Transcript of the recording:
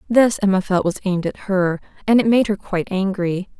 This, Emma felt, was aimed at her, and it made her quite angry.